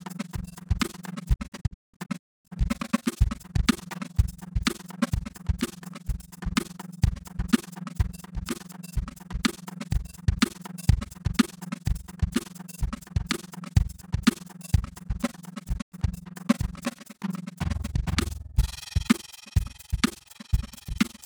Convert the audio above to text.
(no speech)